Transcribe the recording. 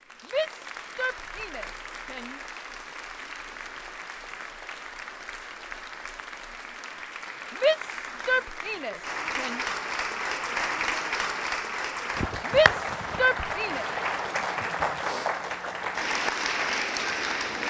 Mr. Penis, Mr. Penis, Mr. Penis.